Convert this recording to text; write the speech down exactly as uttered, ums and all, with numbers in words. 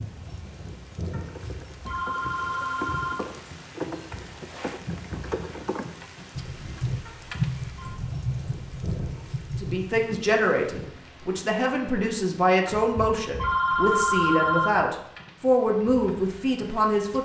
To be things generated, which the heaven produces by its own motion, with seed and without, forward moved with feet upon his foot.